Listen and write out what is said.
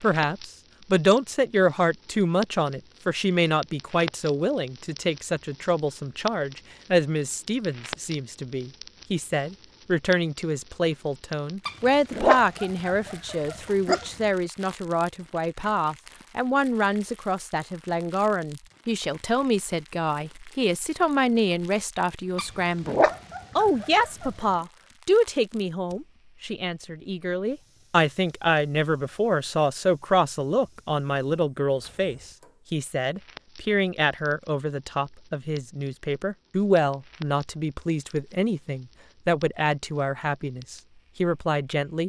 Perhaps, but don't set your heart too much on it, for she may not be quite so willing to take such a troublesome charge as Miss Stevens seems to be," he said, returning to his playful tone. "We're the park in Herefordshire through which there is not a right-of-way path, and one runs across that of Llangorren." "You shall tell me," said Guy. "Here, sit on my knee and rest after your scramble." "Oh, yes, Papa. Do take me home," she answered eagerly. "I think I never before saw so cross a look on my little girl's face," he said, peering at her over the top of his newspaper. "Too well not to be pleased with anything that would add to our happiness," he replied gently.